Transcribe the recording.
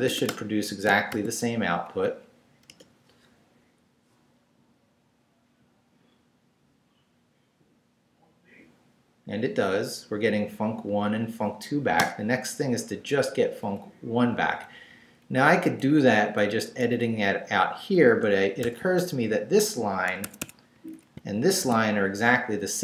This should produce exactly the same output. And it does. We're getting Func 1 and Func 2 back. The next thing is to just get Func 1 back. Now I could do that by just editing that out here, but it occurs to me that this line and this line are exactly the same.